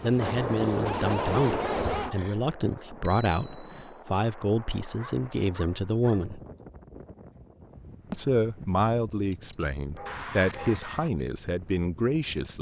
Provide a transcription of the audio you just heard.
Then the headman was dumbfounded, and reluctantly brought out 5 gold pieces and gave them to the woman. Sir mildly explained that His Highness had been graciously